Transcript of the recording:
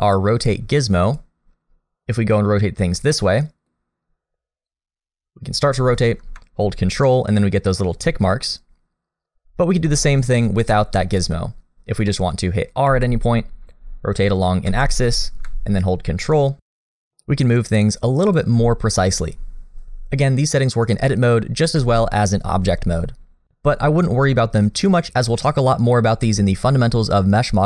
our rotate gizmo, if we go and rotate things this way, we can start to rotate, hold Control, and then we get those little tick marks. But we can do the same thing without that gizmo. If we just want to hit R at any point, rotate along an axis, and then hold Control, we can move things a little bit more precisely. Again, these settings work in edit mode just as well as in object mode. But I wouldn't worry about them too much, as we'll talk a lot more about these in the fundamentals of mesh modeling.